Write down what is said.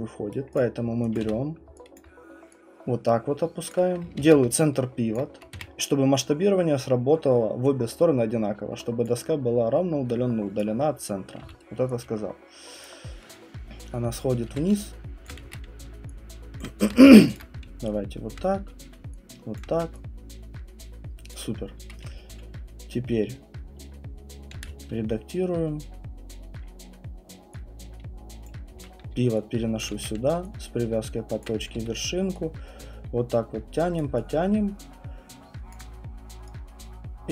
выходит, поэтому мы берем, вот так вот опускаем, делаю центр пивот, чтобы масштабирование сработало в обе стороны одинаково, чтобы доска была равно удалена от центра. Вот это сказал. Она сходит вниз. Давайте вот так, вот так. Супер. Теперь редактируем. Пивот переношу сюда с привязкой по точке в вершинку. Вот так вот тянем, потянем.